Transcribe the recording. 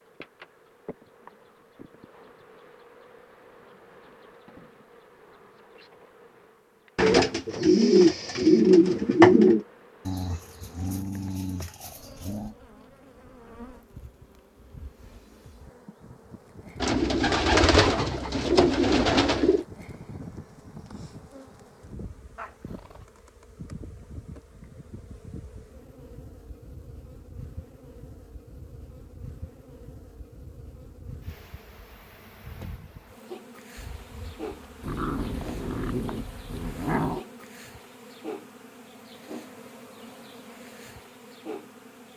(no speech)